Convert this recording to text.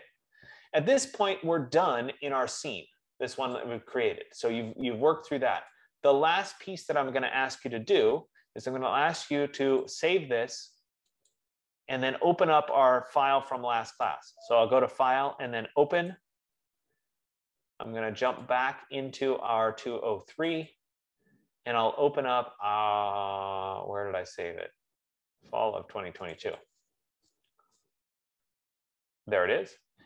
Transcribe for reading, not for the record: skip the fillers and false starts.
At this point, we're done in our scene, this one that we've created. So you've worked through that. The last piece that I'm going to ask you to do is I'm going to ask you to save this and then open up our file from last class. So I'll go to File and then Open. I'm going to jump back into our 203 and I'll open up, where did I save it? Fall of 2022. There it is.